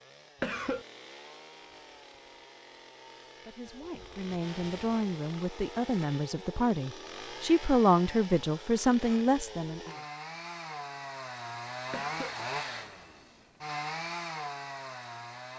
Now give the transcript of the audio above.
But his wife remained in the drawing room with the other members of the party. She prolonged her vigil for something less than an hour.